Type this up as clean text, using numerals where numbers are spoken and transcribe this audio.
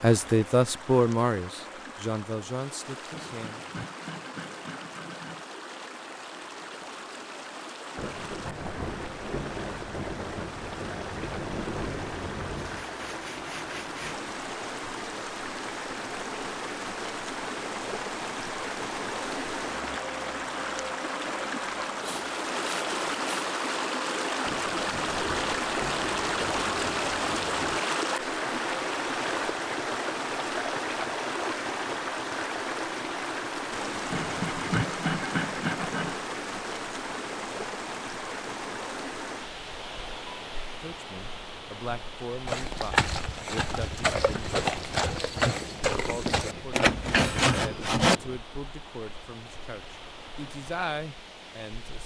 As they thus bore Marius, Jean Valjean slipped his hand. A black 4-month box lifted up his thin face, called his supporter, who had pulled the cord from his couch. "It is I," and,